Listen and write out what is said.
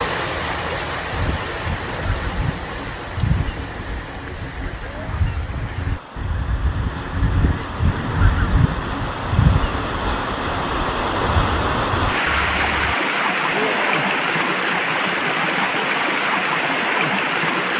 (no speech)